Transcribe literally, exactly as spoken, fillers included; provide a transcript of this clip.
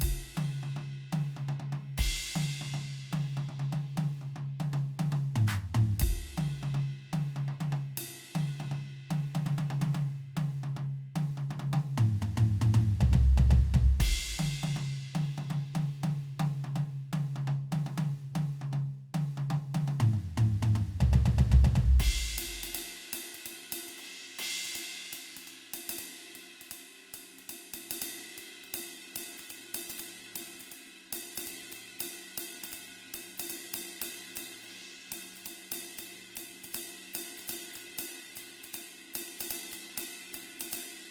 (no speech)